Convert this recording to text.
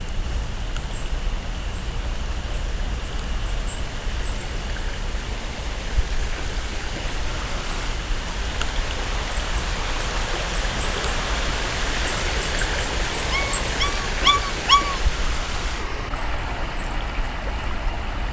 (no speech)